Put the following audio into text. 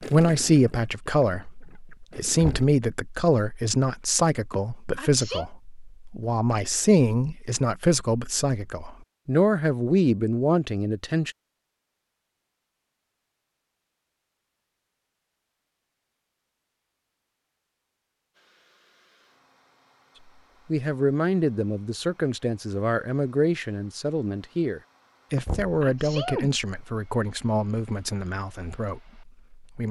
When I see a patch of color, it seemed to me that the color is not psychical but physical, while my seeing is not physical but psychical. Nor have we been wanting in attention. We have reminded them of the circumstances of our emigration and settlement here. If there were a delicate instrument for recording small movements in the mouth and throat,